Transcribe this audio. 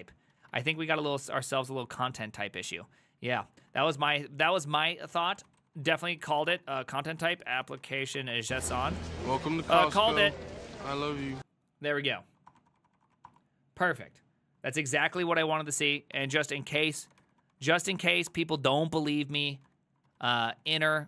I think we got ourselves a little content type issue. Yeah, that was my thought. Definitely called it. Content type application is just on. Welcome to Costco. Called it. I love you. There we go. Perfect. That's exactly what I wanted to see. And just in case people don't believe me, enter